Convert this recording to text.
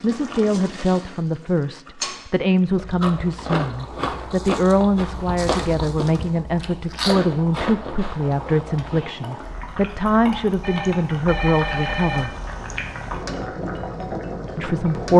Mrs. Dale had felt from the first that Ames was coming too soon, that the Earl and the Squire together were making an effort to cure the wound too quickly after its infliction, that time should have been given to her girl to recover. Which was important.